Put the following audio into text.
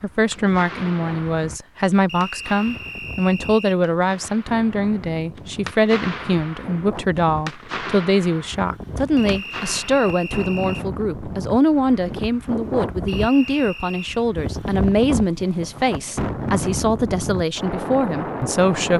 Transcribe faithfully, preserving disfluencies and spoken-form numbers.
Her first remark in the morning was, "Has my box come?" And when told that it would arrive sometime during the day, she fretted and fumed and whipped her doll, till Daisy was shocked. Suddenly, a stir went through the mournful group, as Onawandah came from the wood with the young deer upon his shoulders and amazement in his face as he saw the desolation before him. And so shook